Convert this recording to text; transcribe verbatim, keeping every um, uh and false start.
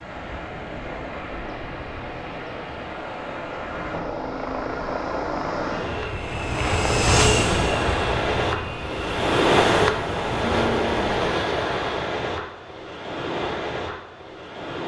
(no speech)